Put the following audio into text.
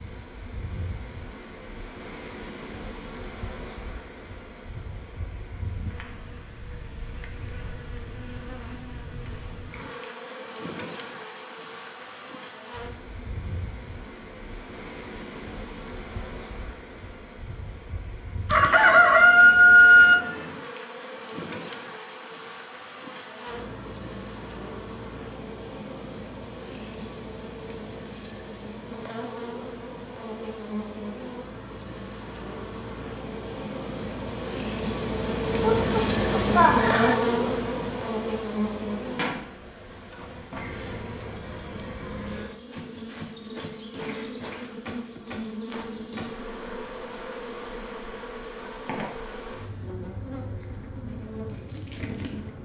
(no speech)